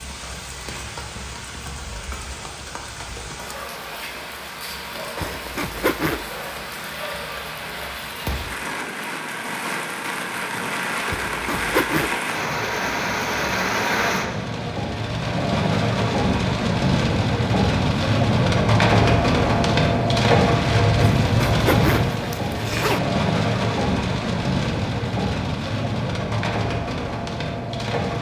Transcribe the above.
(no speech)